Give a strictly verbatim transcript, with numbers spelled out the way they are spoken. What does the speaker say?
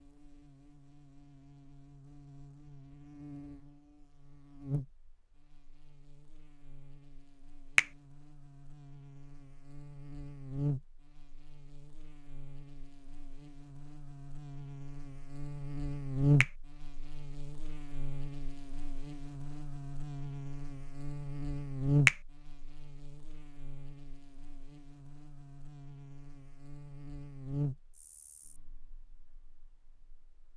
(no speech)